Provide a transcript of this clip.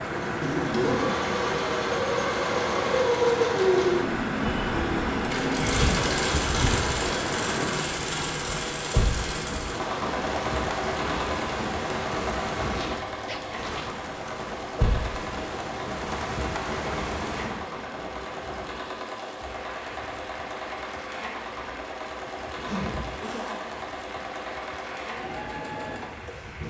(no speech)